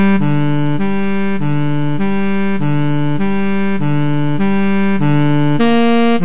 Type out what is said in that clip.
(no speech)